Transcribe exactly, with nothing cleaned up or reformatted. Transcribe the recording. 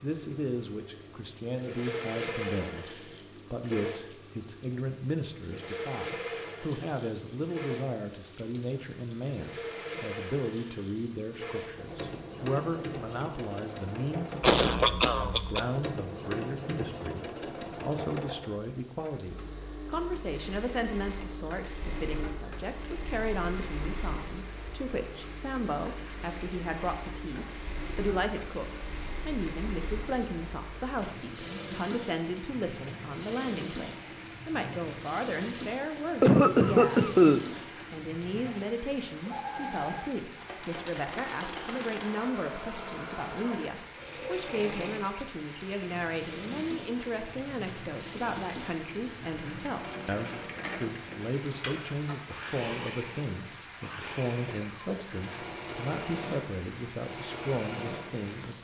This it is which Christianity has condemned, but which its ignorant ministers defy, who have as little desire to study nature and man as ability to read their scriptures. Whoever monopolized the means of the ground of greater industry also destroyed equality. Conversation of a sentimental sort, befitting the subject, was carried on between the songs, to which Sambo, after he had brought the tea, the delighted cook, and even Missus Blenkinsop, the housekeeper, condescended to listen on the landing place. I might go farther and bear words with and in these meditations he fell asleep. Miss Rebecca asked him a great number of questions about India, which gave him an opportunity of narrating many interesting anecdotes about that country and himself. As since labor so changes the form of a thing, that the form and substance cannot be separated without destroying the thing